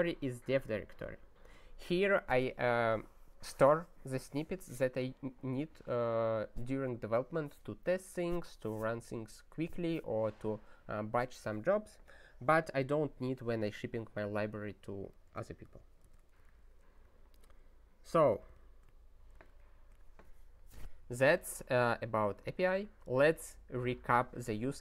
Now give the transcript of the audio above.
is dev directory. Here I store the snippets that I need during development to test things, to run things quickly, or to batch some jobs, but I don't need when I'm shipping my library to other people. So that's about API. Let's recap the use